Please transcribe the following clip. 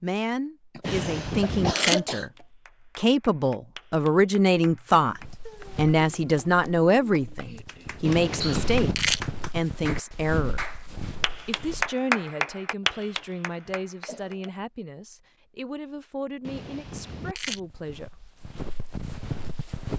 Man is a thinking center, capable of originating thought, and as he does not know everything, he makes mistakes and thinks error. If this journey had taken place during my days of study and happiness, it would have afforded me inexpressible pleasure.